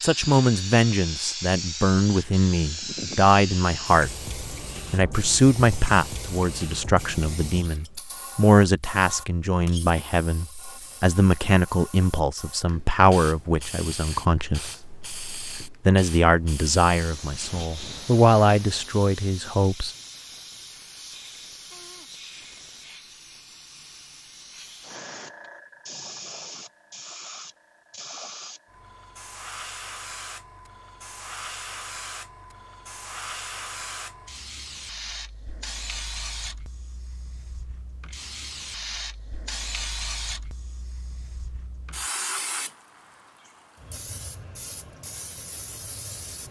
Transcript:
Such moments' vengeance that burned within me died in my heart, and I pursued my path towards the destruction of the demon, more as a task enjoined by heaven, as the mechanical impulse of some power of which I was unconscious, than as the ardent desire of my soul. For while I destroyed his hopes,